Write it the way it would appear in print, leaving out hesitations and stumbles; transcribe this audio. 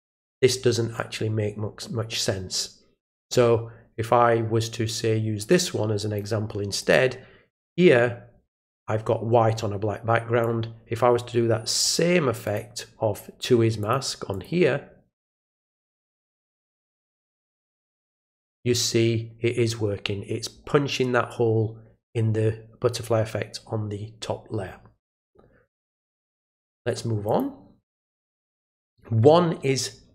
this doesn't actually make much sense. So if I was to say use this one as an example instead, here I've got white on a black background. If I was to do that same effect of to is mask on here, you see it is working. It's punching that hole in the butterfly effect on the top layer. Let's move on. One is